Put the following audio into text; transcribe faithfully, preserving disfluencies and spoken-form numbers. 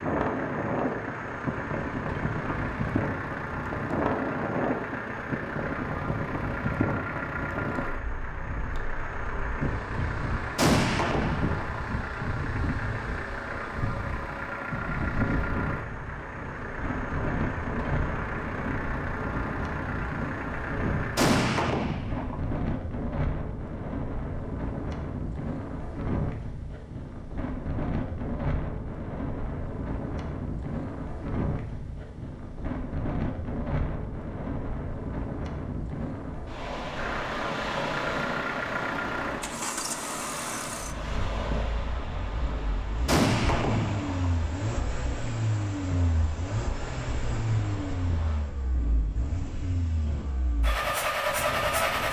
(no speech)